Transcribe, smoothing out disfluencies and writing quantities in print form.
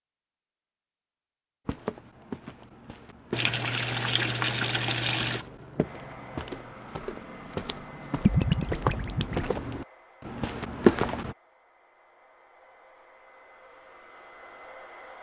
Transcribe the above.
(no speech)